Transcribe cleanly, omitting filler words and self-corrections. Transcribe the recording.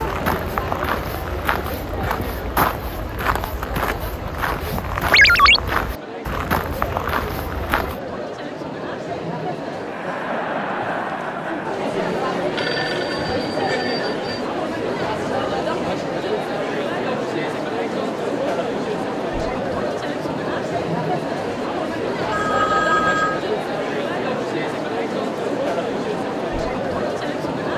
(no speech)